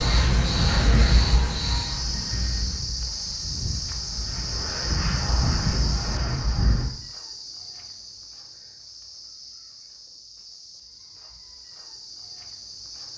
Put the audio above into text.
(no speech)